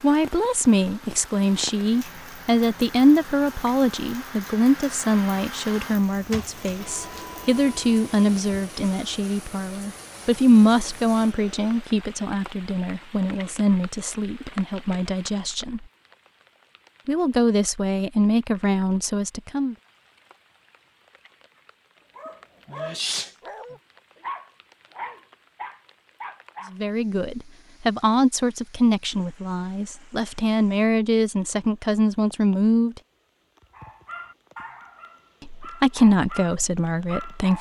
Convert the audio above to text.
"Why, bless me!" exclaimed she, as at the end of her apology a glint of sunlight showed her Margaret's face, hitherto unobserved in that shady parlor. "But if you must go on preaching, keep it till after dinner, when it will send me to sleep and help my digestion." "We will go this way and make a round so as to come." "Very good. Have odd sorts of connection with lies. Left-hand marriages and second cousins once removed." "I cannot go," said Margaret, thankful